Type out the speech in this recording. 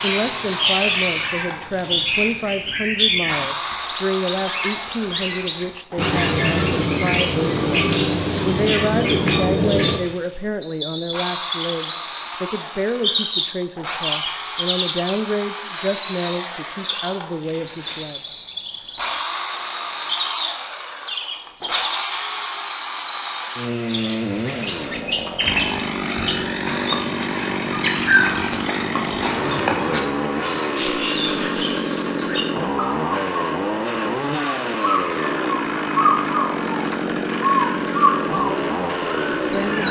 In less than 5 months, they had traveled 2,500 miles. During the last 1,800 of which they had 5 days. When they arrived at Skagway, they were apparently on their last legs. They could barely keep the tracers off, and on the downgrades, just managed to keep out of the way of the sled.